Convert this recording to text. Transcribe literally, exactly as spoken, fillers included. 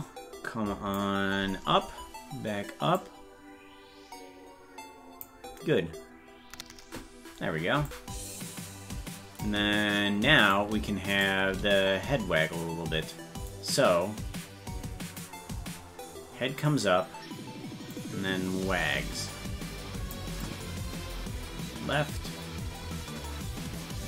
Come on up. Back up. Good. There we go. And then now we can have the head waggle a little bit. So, head comes up and then wags. Left.